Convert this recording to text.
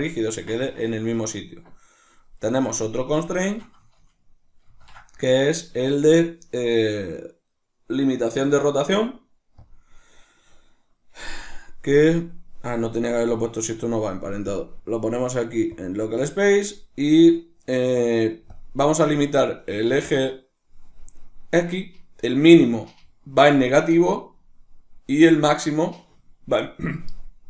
rígido se quede en el mismo sitio. Tenemos otro constraint, que es el de limitación de rotación, que no tenía que haberlo puesto si esto no va emparentado. Lo ponemos aquí en local space y vamos a limitar el eje X, el mínimo va en negativo y el máximo va